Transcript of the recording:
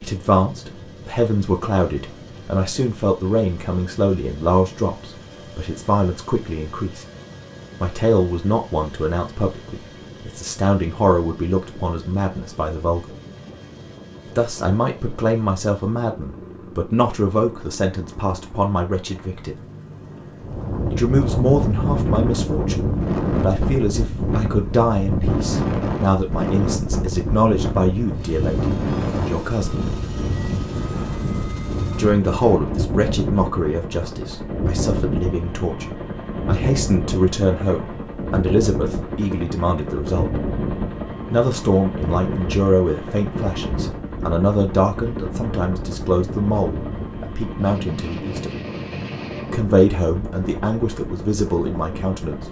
It advanced, the heavens were clouded, and I soon felt the rain coming slowly in large drops, but its violence quickly increased. My tale was not one to announce publicly. Its astounding horror would be looked upon as madness by the vulgar. Thus I might proclaim myself a madman, but not revoke the sentence passed upon my wretched victim. It removes more than half my misfortune, and I feel as if I could die in peace, now that my innocence is acknowledged by you, dear lady, and your cousin. During the whole of this wretched mockery of justice, I suffered living torture. I hastened to return home, and Elizabeth eagerly demanded the result. Another storm enlightened Jura with faint flashes, and another darkened and sometimes disclosed the Mole, a peaked mountain to the eastward. Conveyed home, and the anguish that was visible in my countenance